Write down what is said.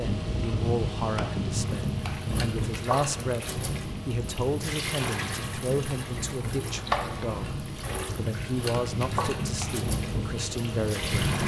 in all horror and despair, and with his last breath he had told his attendant to throw him into a ditch with the frog, for that he was not fit to sleep in Christian burial ground.